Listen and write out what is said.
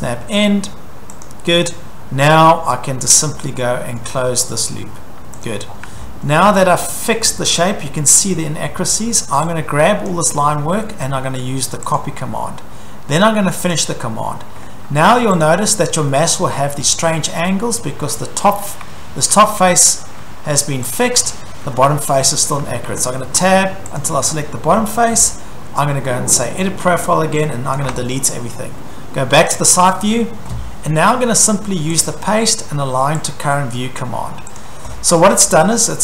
snap end. Good. Now I can just simply go and close this loop. Good. Now that I've fixed the shape, you can see the inaccuracies. I'm going to grab all this line work and I'm going to use the copy command. Then I'm going to finish the command. Now you'll notice that your mask will have these strange angles because this top face has been fixed, the bottom face is still inaccurate. So I'm going to tab until I select the bottom face. I'm going to go and say edit profile again, and I'm going to delete everything. Go back to the side view, and now I'm going to simply use the paste and align to current view command. So what it's done is it's